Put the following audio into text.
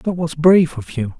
That was brave of you.